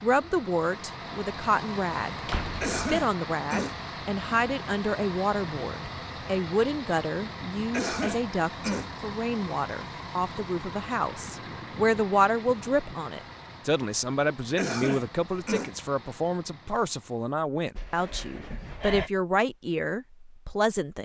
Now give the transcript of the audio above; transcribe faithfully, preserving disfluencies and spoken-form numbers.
Rub the wart with a cotton rag, spit on the rag, and hide it under a water board, a wooden gutter used as a duct for rainwater off the roof of a house, where the water will drip on it. Suddenly somebody presented me with a couple of tickets for a performance of Parsifal, and I went. About you. But if your right ear, pleasant things.